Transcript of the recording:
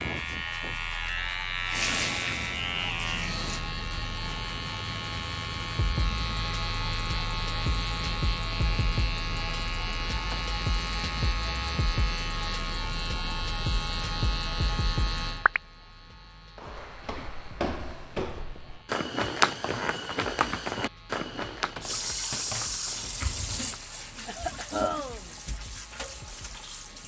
(no speech)